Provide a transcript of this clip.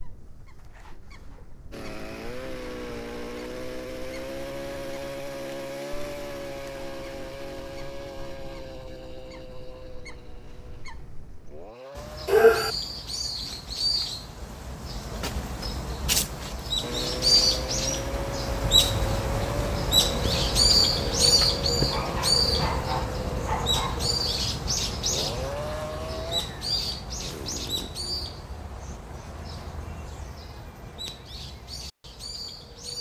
(no speech)